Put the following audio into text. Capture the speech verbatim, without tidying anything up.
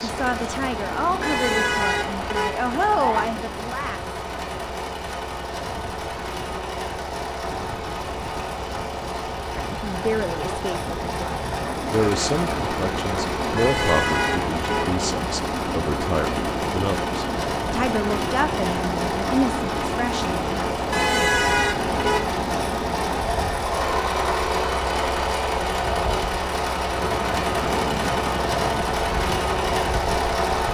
You saw the tiger all covered with blood and cried, "Oh ho, I have a black." He barely escaped with his life. There are some complexions more proper to each of these sets of retirement than others. The tiger looked up at him with an innocent expression.